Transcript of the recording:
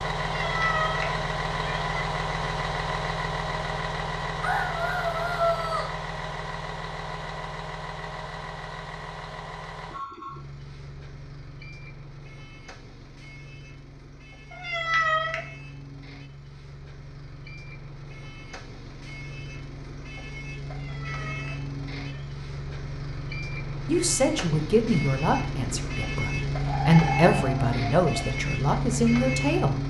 You said you would give me your luck, answered Big Brother, and everybody knows that your luck is in your tail.